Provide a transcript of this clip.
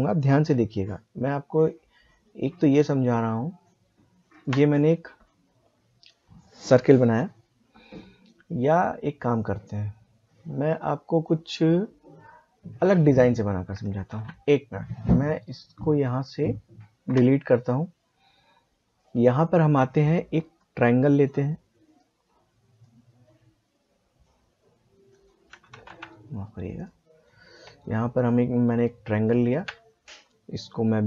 आप ध्यान से देखिएगा, मैं आपको एक तो ये समझा रहा हूँ, ये मैंने एक सर्किल बनाया, या एक काम करते हैं, मैं आपको कुछ अलग डिज़ाइन से बनाकर समझाता हूँ। एक मिनट, मैं इसको यहाँ से डिलीट करता हूँ। यहाँ पर हम आते हैं, एक ट्रायंगल लेते हैं, माफ करिएगा, यहाँ पर मैंने एक ट्रायंगल लिया, इसको मैं